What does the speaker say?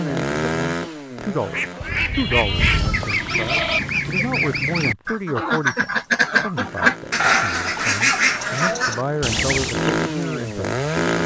It is not worth more than 30 or 40 cents, 75 cents, and next the buyer and seller declare their interest.